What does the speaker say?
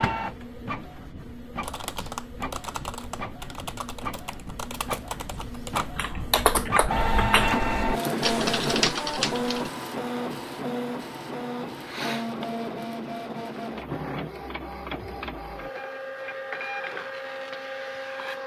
(no speech)